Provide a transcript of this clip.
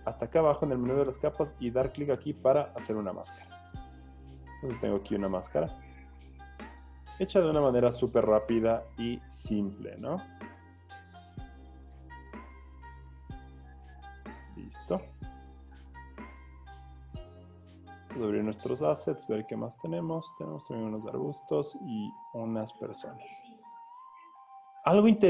hasta acá abajo en el menú de las capas y dar clic aquí para hacer una máscara. Entonces tengo aquí una máscara hecha de una manera súper rápida y simple, ¿no? Listo. Vamos a abrir nuestros assets, ver qué más tenemos. Tenemos también unos arbustos y unas personas. Algo interesante.